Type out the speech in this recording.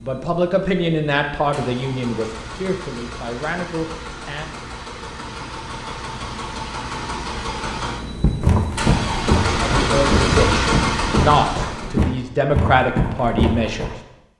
But public opinion in that part of the Union was fearfully tyrannical and... not to these Democratic Party measures.